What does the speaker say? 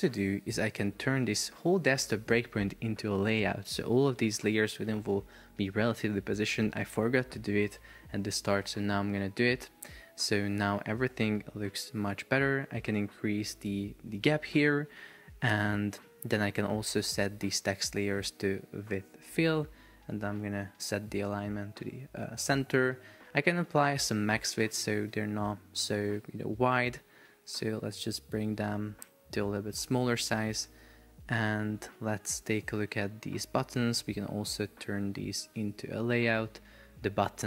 to do is I can turn this whole desktop breakpoint into a layout, so all of these layers within will be relatively positioned. I forgot to do it at the start, so now I'm gonna do it. So now everything looks much better. I can increase the gap here, and then I can also set these text layers to width fill, and I'm gonna set the alignment to the center. I can apply some max width so they're not so wide, so let's just bring them to a little bit smaller size. And let's take a look at these buttons. We can also turn these into a layout. The button